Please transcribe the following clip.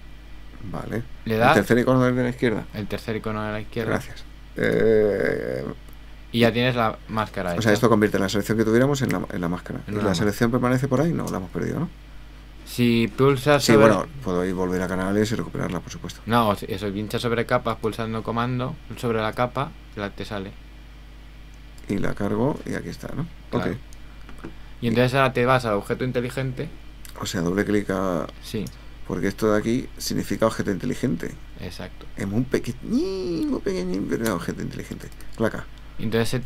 Vale. ¿Le da? El tercer icono de la izquierda. El tercer icono de la izquierda. Gracias. Y ya tienes la máscara. O sea, esto convierte la selección que tuviéramos en la máscara. ¿Y la selección permanece por ahí? No, la hemos perdido, ¿no? Si pulsas sobre... Sí, bueno, puedo ir volver a canales y recuperarla, por supuesto. No, eso, pinchas sobre capas, pulsando comando sobre la capa, te sale. Y la cargo y aquí está, ¿no? Claro. Ok. Y entonces ahora te vas al objeto inteligente. O sea, doble clic a... Sí. Porque esto de aquí significa objeto inteligente. Exacto. Es muy pequeñín, pero no, objeto inteligente. Placa. Entonces